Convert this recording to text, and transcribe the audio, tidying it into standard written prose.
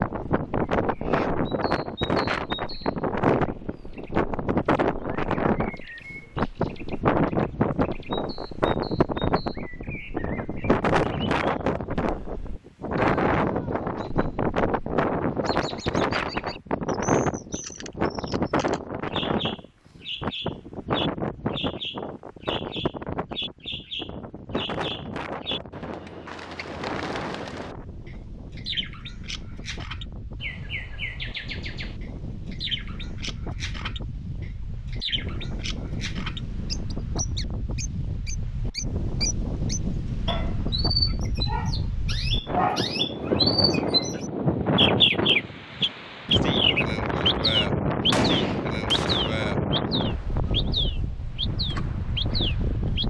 (no speech)